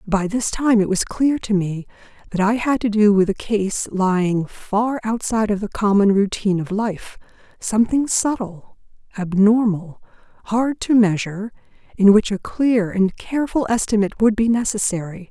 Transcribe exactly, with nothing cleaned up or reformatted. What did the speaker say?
By this time, it was clear to me that I had to do with a case lying far outside of the common routine of life, something subtle, abnormal, hard to measure, in which a clear and careful estimate would be necessary.